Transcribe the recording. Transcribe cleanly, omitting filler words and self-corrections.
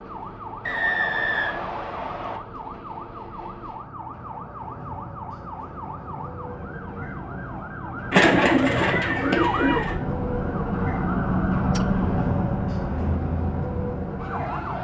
(no speech)